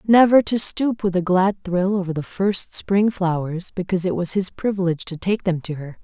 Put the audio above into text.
never to stoop with a glad thrill over the first spring flowers because it was his privilege to take them to her.